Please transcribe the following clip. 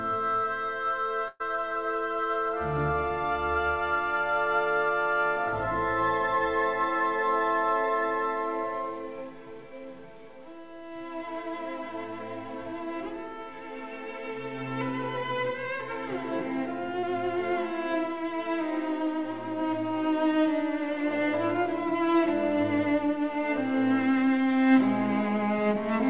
(no speech)